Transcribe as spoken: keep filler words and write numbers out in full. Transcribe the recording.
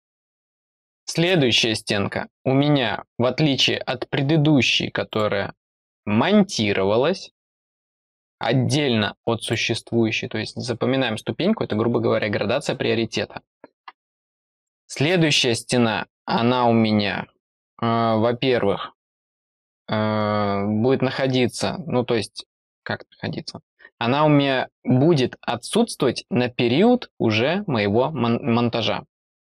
Следующая стенка у меня, в отличие от предыдущей, которая монтировалась отдельно от существующей, то есть запоминаем ступеньку, это, грубо говоря, градация приоритета. Следующая стена, она у меня, э, во-первых, э, будет находиться, ну то есть, как находиться? Она у меня будет отсутствовать на период уже моего мон- монтажа.